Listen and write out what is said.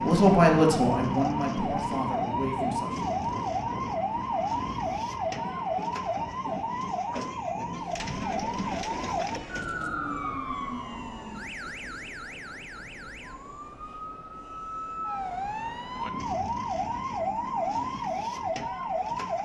Little by little, I won my poor father away from such a life.